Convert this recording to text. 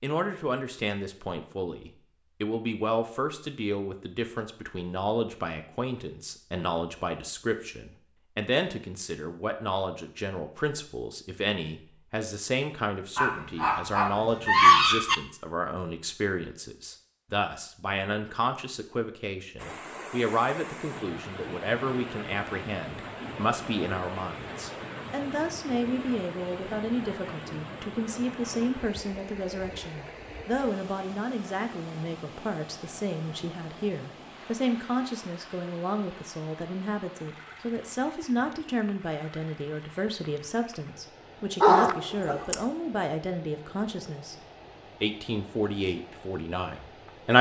In order to understand this point fully, it will be well first to deal with the difference between knowledge by acquaintance and knowledge by description, and then to consider what knowledge of general principles, if any, has the same kind of certainty as our knowledge of the existence of our own experiences. Thus, by an unconscious equivocation, we arrive at the conclusion that whatever we can apprehend must be in our minds. And thus may we be able, without any difficulty, to conceive the same person at the resurrection, though in a body not exactly in make or parts the same which he had here, the same consciousness going along with the soul that inhabits it, so that self is not determined by identity or diversity of substance, which he cannot be sure of, but only by identity of consciousness. 1848-49.